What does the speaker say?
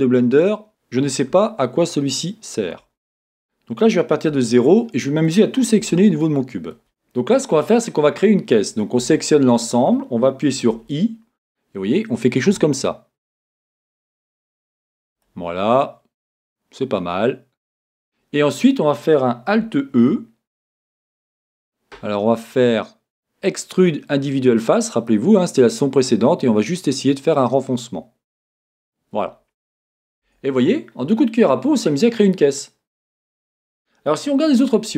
de Blender, je ne sais pas à quoi celui-ci sert. Donc là, je vais repartir de 0 et je vais m'amuser à tout sélectionner au niveau de mon cube. Donc là, ce qu'on va faire, c'est qu'on va créer une caisse. Donc on sélectionne l'ensemble, on va appuyer sur I, et vous voyez, on fait quelque chose comme ça. Voilà, c'est pas mal. Et ensuite, on va faire un Alt-E. Alors on va faire Extrude Individual Face, rappelez-vous, hein, c'était la leçon précédente, et on va juste essayer de faire un renfoncement. Voilà. Et vous voyez, en 2 coups de cuillère à peau, on s'est amusé à créer une caisse. Alors si on regarde les autres options,